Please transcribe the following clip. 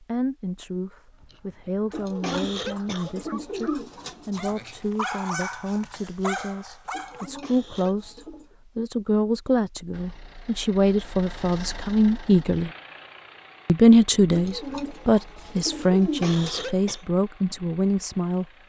and, in truth, with Hale going away again on a business trip and Bob too gone back home to the Bluegrass and school closed, the little girl was glad to go, and she waited for her father's coming eagerly. "We've been here 2 days," but his frank, generous face broke into a winning smile